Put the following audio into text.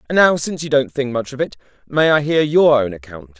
Now, since you don't think much of it, may I hear your own account?